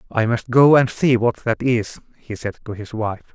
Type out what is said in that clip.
"I must go and see what that is," he said to his wife.